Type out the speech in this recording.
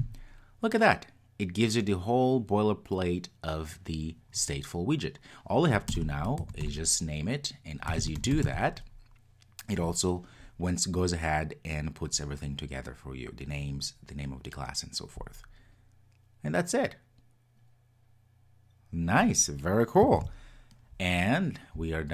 Look at that. It gives you the whole boilerplate of the stateful widget. All you have to do now is just name it, and as you do that, it also goes ahead and puts everything together for you, the names, the name of the class, and so forth. And that's it. Nice, very cool. And we are done.